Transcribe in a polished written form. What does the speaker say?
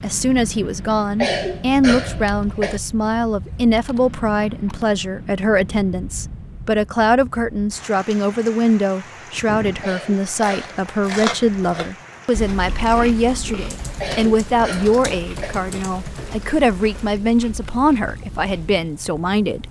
As soon as he was gone, Anne looked round with a smile of ineffable pride and pleasure at her attendants, but a cloud of curtains dropping over the window shrouded her from the sight of her wretched lover. It was in my power yesterday, and without your aid, Cardinal, I could have wreaked my vengeance upon her if I had been so minded.